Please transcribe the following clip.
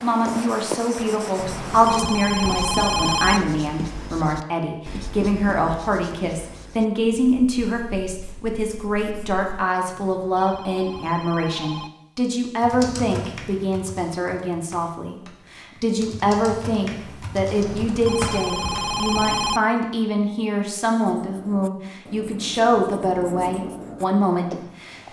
Mama, you are so beautiful. I'll just marry you myself when I'm a man, remarked Eddie, giving her a hearty kiss, then gazing into her face with his great dark eyes full of love and admiration. Did you ever think, began Spencer again softly, did you ever think that if you did stay, you might find even here someone to whom you could show the better way? One moment.